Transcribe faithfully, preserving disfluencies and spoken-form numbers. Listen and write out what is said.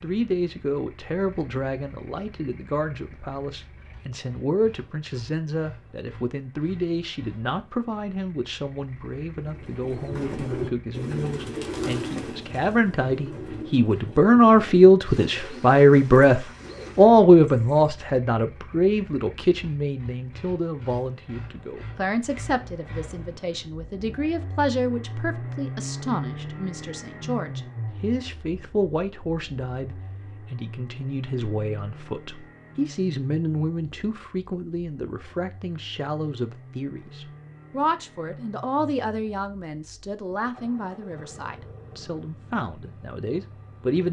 Three days ago, a terrible dragon alighted in the gardens of the palace and sent word to Princess Zenza that if within three days she did not provide him with someone brave enough to go home with him and cook his meals and keep his cavern tidy, he would burn our fields with his fiery breath. All would have been lost had not a brave little kitchen maid named Tilda volunteered to go. Clarence accepted of this invitation with a degree of pleasure which perfectly astonished Mister Saint George. His faithful white horse died, and he continued his way on foot. He sees men and women too frequently in the refracting shallows of theories. Rochfort and all the other young men stood laughing by the riverside. Seldom found nowadays, but even